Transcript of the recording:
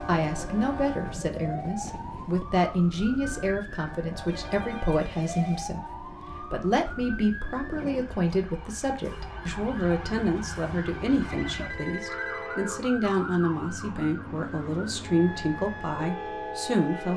"I ask no better," said Aramis, with that ingenious air of confidence which every poet has in himself. "But let me be properly acquainted with the subject." Her attendants let her do anything she pleased, and sitting down on a mossy bank where a little stream tinkled by, soon fell